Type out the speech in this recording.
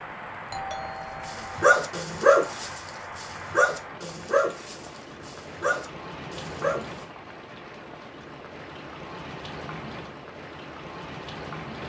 (no speech)